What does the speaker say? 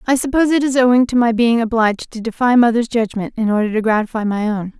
I suppose it is owing to my being obliged to defy mother's judgment in order to gratify my own.